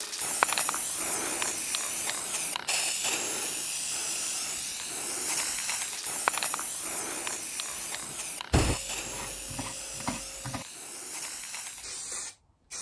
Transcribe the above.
(no speech)